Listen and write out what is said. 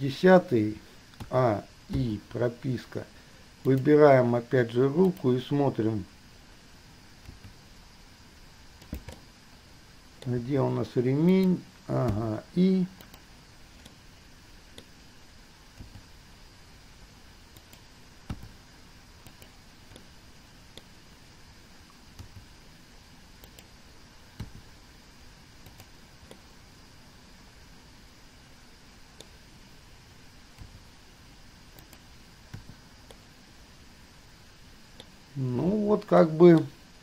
10 и прописка. Выбираем опять же руку и смотрим, где у нас ремень. Ага, и ну вот как бы